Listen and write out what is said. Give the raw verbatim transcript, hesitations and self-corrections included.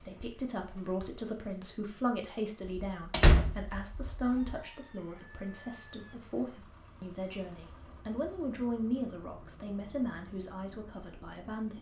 They picked it up and brought it to the prince, who flung it hastily down, and as the stone touched the floor the princess stood before him and continued their journey. And when they were drawing near the rocks they met a man whose eyes were covered by a bandage.